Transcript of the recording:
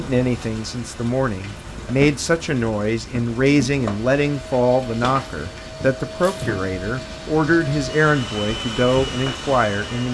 anything since the morning, made such a noise in raising and letting fall the knocker that the procurator ordered his errand boy to go and inquire in the